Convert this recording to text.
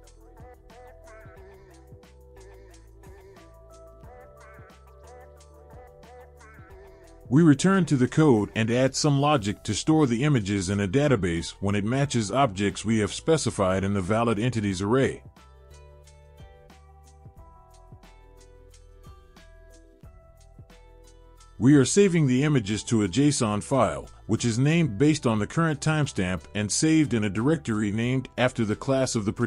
We return to the code and add some logic to store the images in a database when it matches objects we have specified in the valid entities array. We are saving the images to a JSON file, which is named based on the current timestamp and saved in a directory named after the class of the